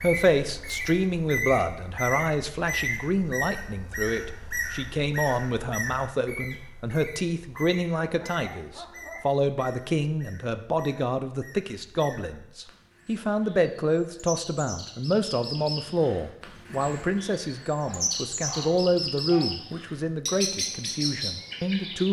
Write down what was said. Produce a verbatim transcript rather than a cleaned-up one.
Her face streaming with blood and her eyes flashing green lightning through it, she came on with her mouth open and her teeth grinning like a tiger's, followed by the king and her bodyguard of the thickest goblins. He found the bedclothes tossed about, and most of them on the floor, while the princess's garments were scattered all over the room, which was in the greatest confusion. In the two